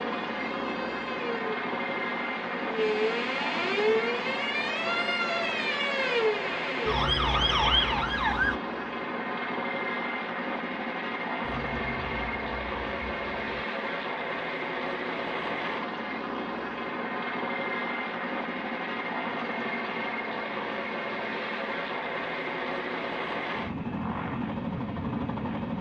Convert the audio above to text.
(no speech)